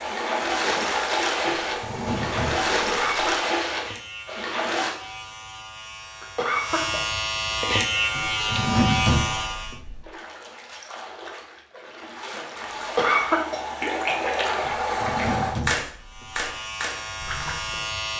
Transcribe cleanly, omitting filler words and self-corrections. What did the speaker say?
(no speech)